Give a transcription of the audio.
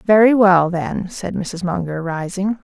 "Very well, then," said Mrs. Munger, rising.